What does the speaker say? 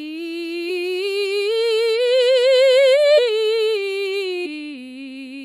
(no speech)